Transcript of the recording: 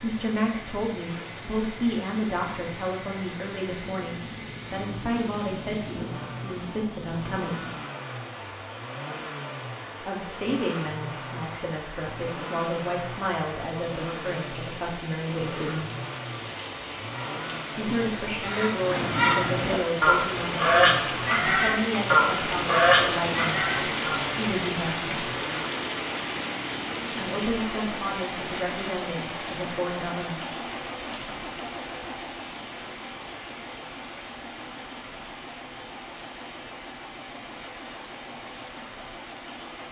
Mr. Max told me, both he and the doctor telephoned me early this morning, that in spite of all they said to you, you insisted on coming." "Of saving men," Maxineff corrected, while his wife smiled as at the recurrence of a customary witticism. He heard a crescendo roaring as of the billows breaking on the shore, and suddenly as it kept up the light went out. He would be back. "I'm opening correspondence with the representatives of the foreign governments."